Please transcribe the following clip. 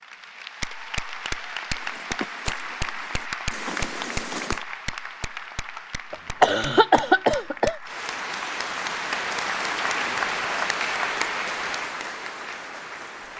(no speech)